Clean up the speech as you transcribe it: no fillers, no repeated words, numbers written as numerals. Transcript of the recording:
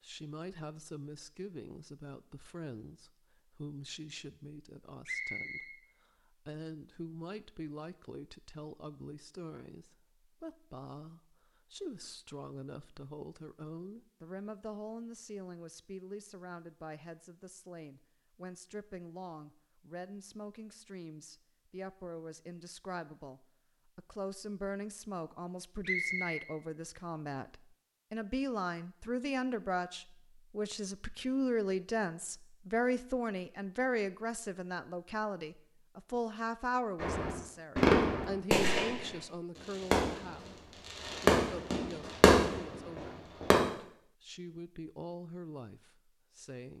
She might have some misgivings about the friends whom she should meet at Ostend, and who might be likely to tell ugly stories. But bah, she was strong enough to hold her own. The rim of the hole in the ceiling was speedily surrounded by heads of the slain, whence dripping long, red and smoking streams. The uproar was indescribable. A close and burning smoke almost produced night over this combat. In a bee-line, through the underbrush, which is peculiarly dense, very thorny, and very aggressive in that locality, a full half-hour was necessary. And he was anxious on the colonel's behalf. She would be all her life, saying,